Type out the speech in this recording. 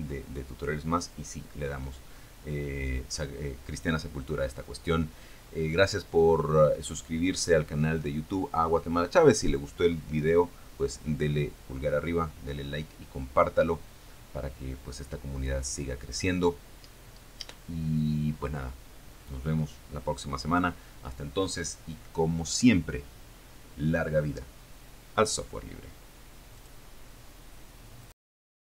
de tutoriales más, y sí, le damos cristiana sepultura a esta cuestión. Gracias por suscribirse al canal de YouTube a Guatemala Chávez. Si le gustó el video, pues dele pulgar arriba, dele like y compártalo para que pues esta comunidad siga creciendo. Y pues nada, nos vemos la próxima semana. Hasta entonces, y como siempre, larga vida al software libre.